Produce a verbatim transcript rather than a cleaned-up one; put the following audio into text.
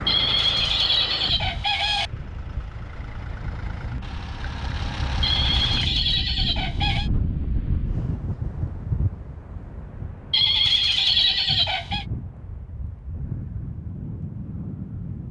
(no speech)